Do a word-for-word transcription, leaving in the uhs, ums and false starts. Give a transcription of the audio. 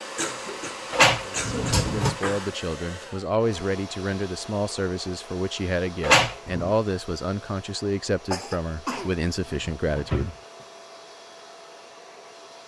Spoiled the children, was always ready to render the small services for which she had a gift, and all this was unconsciously accepted from her with insufficient gratitude.